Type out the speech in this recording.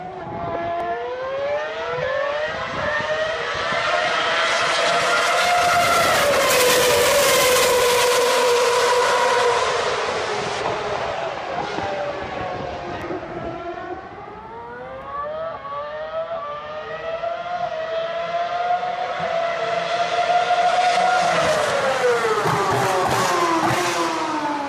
(no speech)